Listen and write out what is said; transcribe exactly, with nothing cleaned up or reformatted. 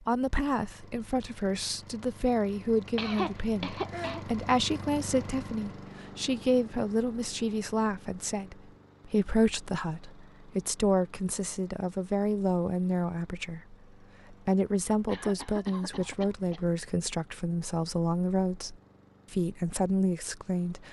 On the path in front of her stood the fairy who had given her the pin, and as she glanced at Tiffany, she gave a little mischievous laugh and said. He approached the hut. Its door consisted of a very low and narrow aperture, and it resembled those buildings which road laborers construct for themselves along the roads. Feet, and suddenly exclaimed,